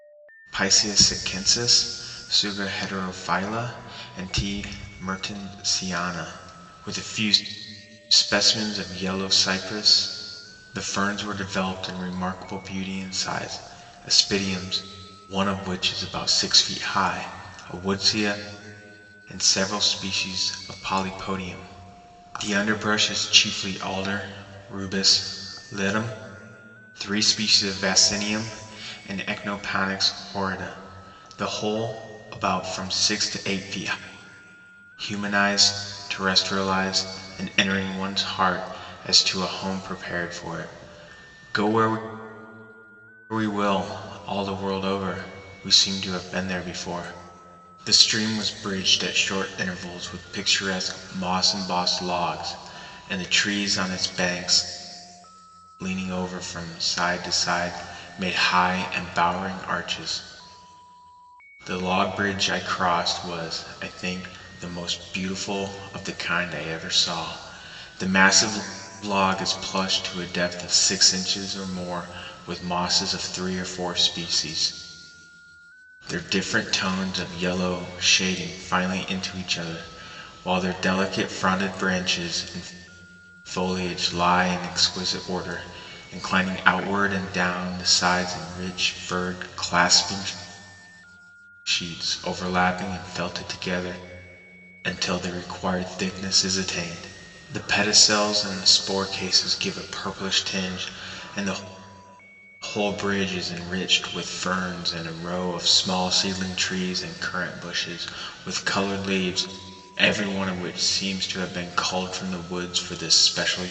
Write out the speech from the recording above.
Picea sicensis, Tsuga heterophylla, and T. mertensiana, with a few specimens of yellow cypress. The ferns were developed in remarkable beauty and size. Aspidiums, one of which is about 6 feet high, a woodsia, and several species of polypodium. The underbrush is chiefly alder, Rubus litum, 3 species of Vaccinium, and Echinopanax horrida. The whole about from 6 to 8 feet high. Humanized, terrestrialized, and entering one's heart as to a home prepared for it. Go where we will, all the world over, we seem to have been there before. The stream was bridged at short intervals with picturesque moss-embossed logs, and the trees on its banks, leaning over from side to side, made high and bowering arches. The log bridge I crossed was, I think, the most beautiful of the kind I ever saw. The massive log is plushed to a depth of 6 inches or more with mosses of 3 or 4 species. Their different tones of yellow shading finely into each other, while their delicate fronded branches and foliage lie in exquisite order, inclining outward and down the sides in rich, furred, clasping sheets, overlapping and felted together until the required thickness is attained. The pedicels and the spore cases give a purplish tinge, and the whole bridge is enriched with ferns and a row of small seedling trees and currant bushes with colored leaves, every one of which seems to have been culled from the woods for this special